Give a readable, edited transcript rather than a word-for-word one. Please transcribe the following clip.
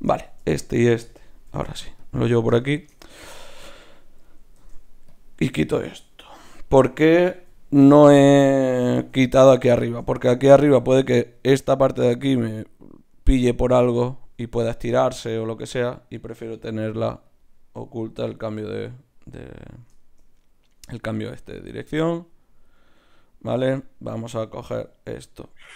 Vale, este y este. Ahora sí, lo llevo por aquí. Y quito esto. ¿Por qué no he quitado aquí arriba? Porque aquí arriba puede que esta parte de aquí me pille por algo y pueda estirarse o lo que sea. Y prefiero tenerla oculta el cambio de dirección. Vale, vamos a coger esto